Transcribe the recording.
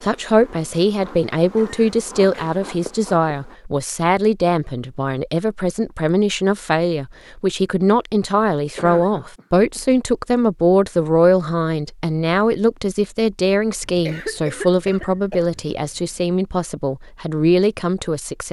Such hope as he had been able to distill out of his desire was sadly dampened by an ever-present premonition of failure, which he could not entirely throw off. Boats soon took them aboard the Royal Hind, and now it looked as if their daring scheme, so full of improbability as to seem impossible, had really come to a success.